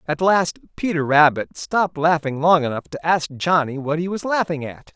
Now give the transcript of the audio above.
At last Peter Rabbit stopped laughing long enough to ask Johnny what he was laughing at.